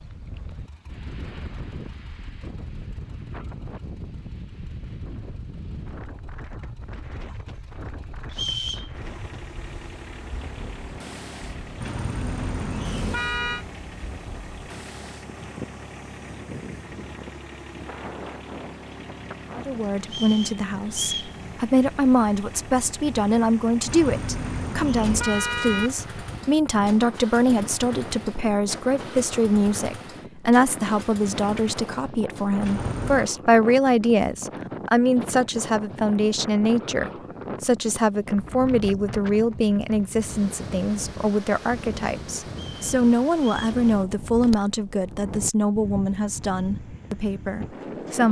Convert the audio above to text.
Word went into the house. I've made up my mind what's best to be done, and I'm going to do it. Come downstairs, please. Meantime, Dr. Burney had started to prepare his great history of music, and asked the help of his daughters to copy it for him. First, by real ideas. I mean such as have a foundation in nature, such as have a conformity with the real being and existence of things, or with their archetypes. So no one will ever know the full amount of good that this noble woman has done. The paper.